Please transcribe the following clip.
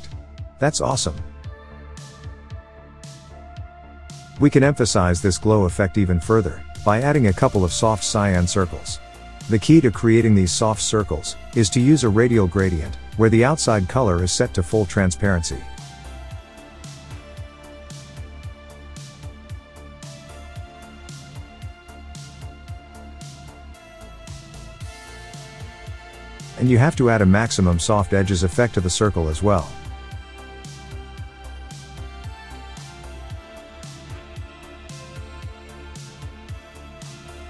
That's awesome. We can emphasize this glow effect even further by adding a couple of soft cyan circles. The key to creating these soft circles is to use a radial gradient, where the outside color is set to full transparency. And you have to add a maximum soft edges effect to the circle as well.